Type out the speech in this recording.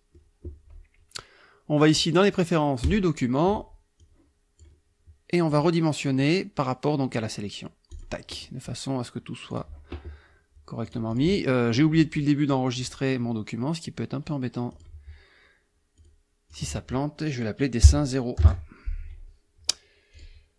On va ici dans les préférences du document, et on va redimensionner par rapport donc à la sélection. Tac, de façon à ce que tout soit correctement mis. J'ai oublié depuis le début d'enregistrer mon document, ce qui peut être un peu embêtant si ça plante. Je vais l'appeler dessin 01.